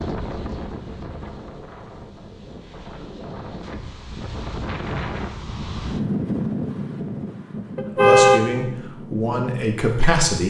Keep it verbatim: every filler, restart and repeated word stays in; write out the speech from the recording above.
thus giving one a capacity